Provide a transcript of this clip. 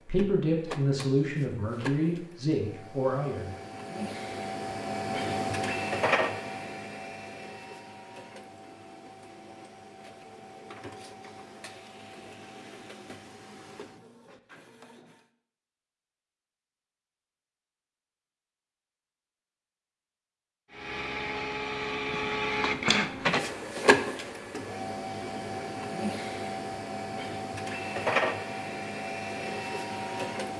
Paper dipped in the solution of mercury, zinc, or iron.